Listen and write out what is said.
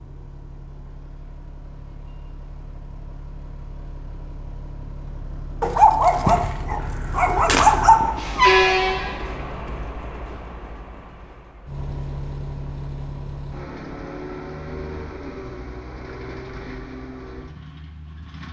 (no speech)